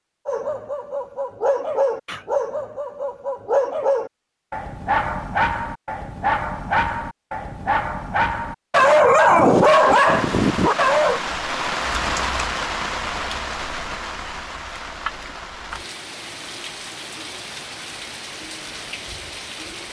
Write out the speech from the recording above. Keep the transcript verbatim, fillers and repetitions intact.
(no speech)